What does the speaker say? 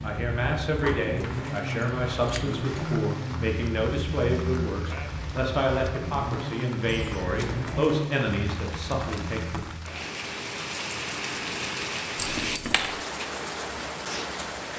I hear Mass every day. I share my substance with the poor, making no display of good works, lest I let hypocrisy and vainglory, those enemies that subtly take the